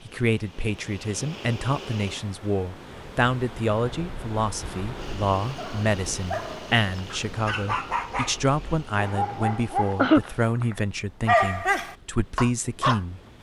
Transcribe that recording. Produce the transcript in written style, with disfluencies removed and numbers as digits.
He created patriotism and taught the nation's war, founded theology, philosophy, law, medicine, and Chicago. Each dropped one eyelid when before the throne he ventured thinking 'twould please the king